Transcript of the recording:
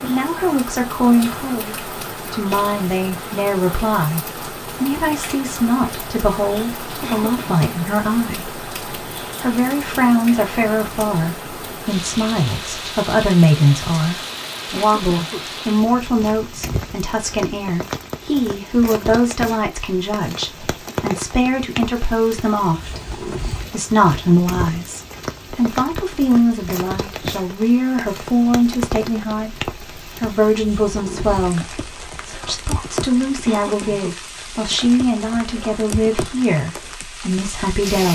Now her looks are cold and cold. To mine they ne'er reply, and yet I cease not to behold the love light in her eye. Her very frowns are fairer far than smiles of other maidens are. Warble, immortal notes, and Tuscan air, he who of those delights can judge, and spare to interpose them oft, is not unwise. And vital feelings of delight shall rear her form to stately height, her virgin bosom swell. Such thoughts to Lucy I will give, while she and I together live here in this happy dell.